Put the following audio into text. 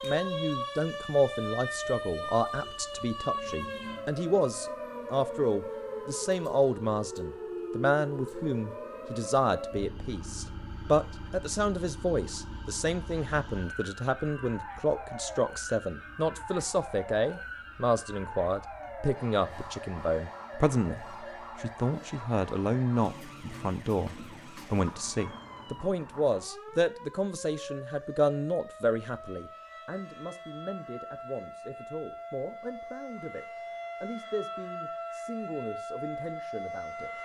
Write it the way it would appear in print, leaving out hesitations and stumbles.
Men who don't come off in life's struggle are apt to be touchy, and he was, after all, the same old Marsden, the man with whom he desired to be at peace. But at the sound of his voice, the same thing happened that had happened when the clock had struck 7. Not philosophic, eh? Marsden inquired, picking up a chicken bone. Presently, she thought she heard a low knock at the front door, and went to see. The point was that the conversation had begun not very happily, and must be mended at once, if at all. More, I'm proud of it. At least there's been singleness of intention about it.